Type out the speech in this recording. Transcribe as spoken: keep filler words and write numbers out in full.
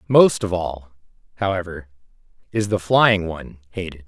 Most of all, however, is the flying one hated.